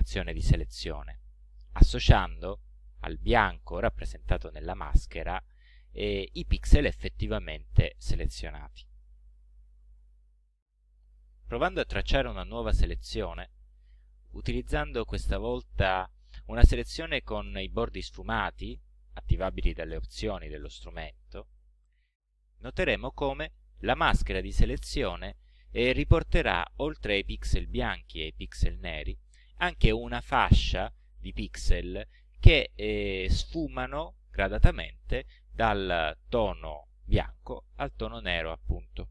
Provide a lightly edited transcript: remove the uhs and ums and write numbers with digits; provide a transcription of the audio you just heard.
opzione di selezione, associando al bianco rappresentato nella maschera i pixel effettivamente selezionati. Provando a tracciare una nuova selezione, utilizzando questa volta una selezione con i bordi sfumati, attivabili dalle opzioni dello strumento, noteremo come la maschera di selezione riporterà, oltre ai pixel bianchi e ai pixel neri, anche una fascia di pixel che sfumano gradatamente dal tono bianco al tono nero, appunto.